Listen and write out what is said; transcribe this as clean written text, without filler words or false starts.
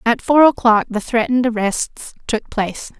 At 4 o'clock, the threatened arrests took place.